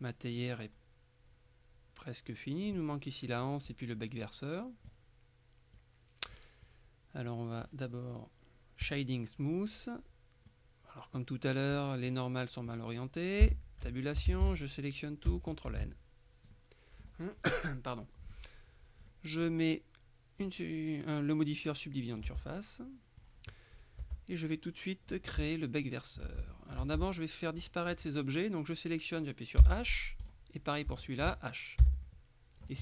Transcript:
Ma théière est presque finie. Il nous manque ici la anse et puis le bec verseur. Alors on va d'abord shading smooth. Alors comme tout à l'heure, les normales sont mal orientées. Tabulation, je sélectionne tout, CTRL N. Pardon. Je mets le modifieur subdivision de surface. Et je vais tout de suite créer le bec verseur. Alors d'abord je vais faire disparaître ces objets. Donc je sélectionne, j'appuie sur H. Et pareil pour celui-là, H.